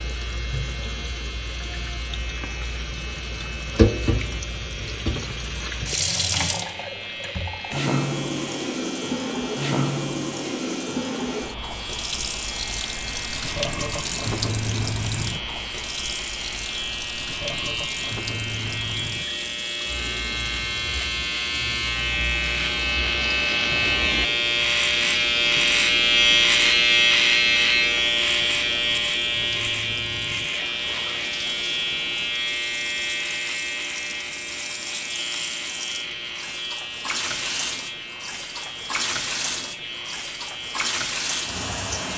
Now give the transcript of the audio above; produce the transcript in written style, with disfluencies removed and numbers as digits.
(no speech)